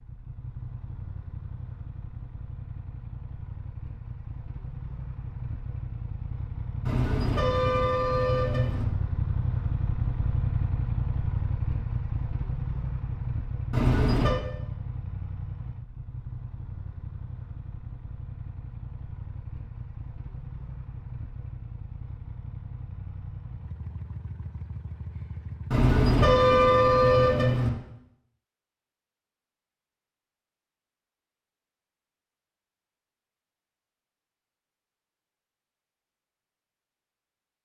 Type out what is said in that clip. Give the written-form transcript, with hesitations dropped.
(no speech)